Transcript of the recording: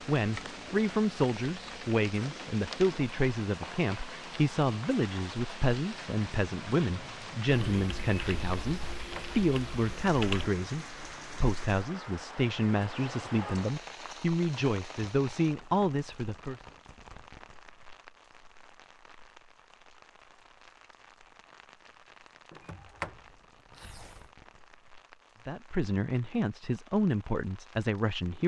when, free from soldiers, wagons, and the filthy traces of a camp, he saw villages with peasants and peasant women, gentlemen's country houses, fields where cattle were grazing, post houses with station masters asleep in them. He rejoiced as though seeing all this for the first time. That prisoner enhanced his own importance as a Russian hero.